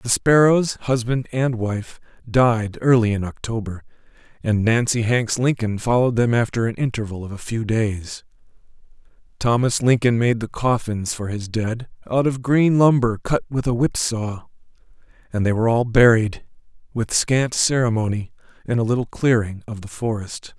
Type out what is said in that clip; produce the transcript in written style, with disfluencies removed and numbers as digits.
The Sparrows, husband and wife, died early in October, and Nancy Hanks Lincoln followed them after an interval of a few days. Thomas Lincoln made the coffins for his dead out of green lumber cut with a whipsaw, and they were all buried, with scant ceremony, in a little clearing of the forest.